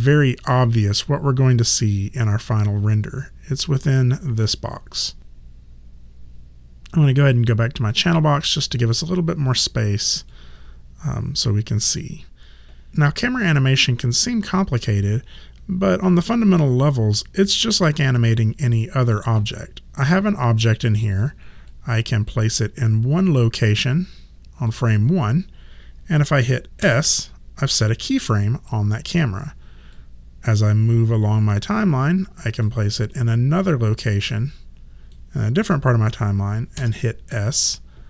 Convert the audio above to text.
very obvious what we're going to see in our final render. It's within this box. I'm going to go ahead and go back to my channel box just to give us a little bit more space so we can see. Now, camera animation can seem complicated, but on the fundamental levels, it's just like animating any other object. I have an object in here. I can place it in one location on frame 1, and if I hit S, I've set a keyframe on that camera. As I move along my timeline, I can place it in another location in a different part of my timeline and hit S.